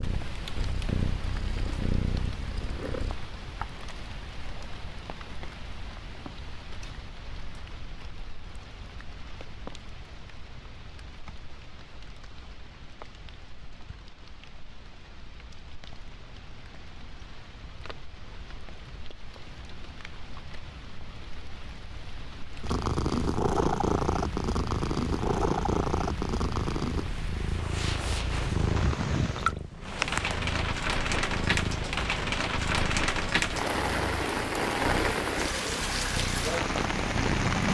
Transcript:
(no speech)